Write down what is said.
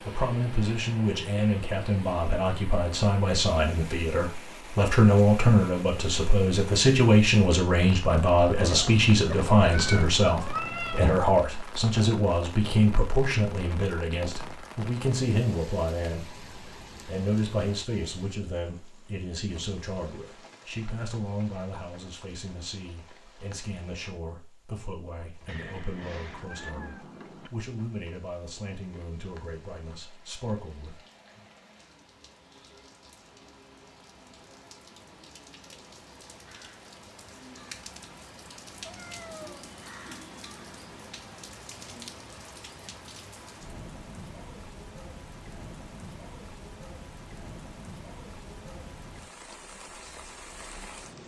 a prominent position which Anne and Captain Bob had occupied side by side in the theater, left her no alternative but to suppose that the situation was arranged by Bob as a species of defiance to herself, and her heart, such as it was, became proportionately embittered against him. "We can see him," replied Anne, "and notice by his face which of them it is he is so charged with." She passed along by the houses facing the sea, and scanned the shore, the footway, and the open road close to her, which, illuminated by the slanting moon to a great brightness, sparkled with